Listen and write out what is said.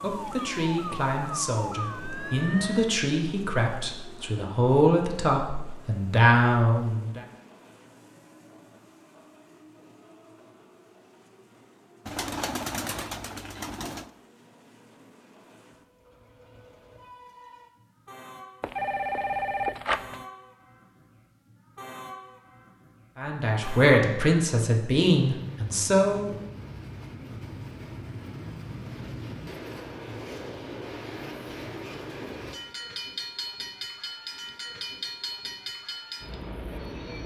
Up the tree climbed the soldier. Into the tree he crept, through the hole at the top, and down. And out where the princess had been, and so...